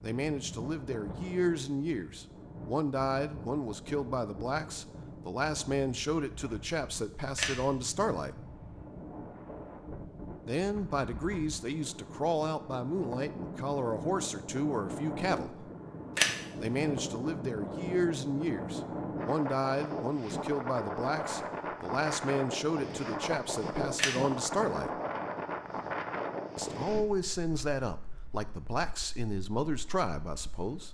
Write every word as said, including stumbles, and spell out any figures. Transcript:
They managed to live there years and years. One died, one was killed by the blacks. The last man showed it to the chaps that passed it on to Starlight. Then, by degrees, they used to crawl out by moonlight and collar a horse or two or a few cattle. They managed to live there years and years. One died, one was killed by the blacks. The last man showed it to the chaps that passed it on to Starlight. Always sends that up, like the blacks in his mother's tribe, I suppose.